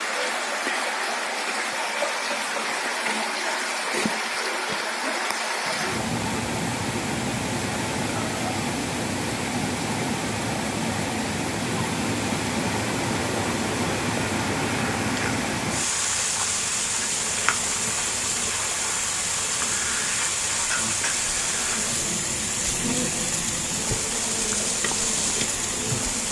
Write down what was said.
(no speech)